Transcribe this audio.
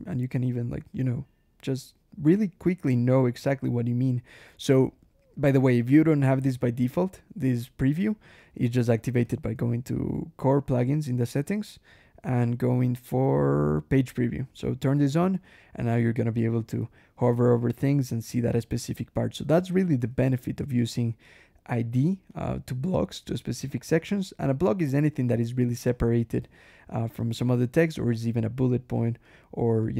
and you can even like, you know, just really quickly know exactly what you mean. So by the way, if you don't have this by default, this preview, you just activate it by going to core plugins in the settings and going for page preview. So turn this on, and now you're going to be able to hover over things and see that a specific part. So that's really the benefit of using ID to blocks, to specific sections. And a block is anything that is really separated from some other text, or is even a bullet point, or